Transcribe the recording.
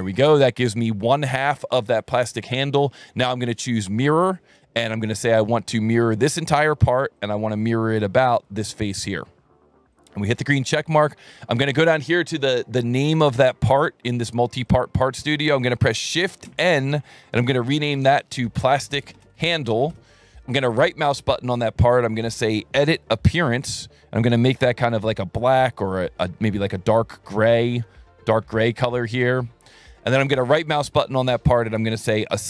There we go. That gives me 1/2 of that plastic handle. Now I'm going to choose mirror, and I'm going to say I want to mirror this entire part, and I want to mirror it about this face here. And we hit the green check mark. I'm going to go down here to the name of that part in this multi-part part studio. I'm going to press Shift N, and I'm going to rename that to plastic handle. I'm going to right mouse button on that part. I'm going to say edit appearance. And I'm going to make that kind of like a black or maybe like a dark gray color here. And then I'm going to right mouse button on that part, and I'm going to say